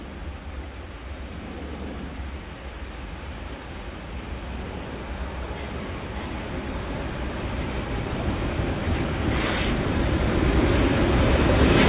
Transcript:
(no speech)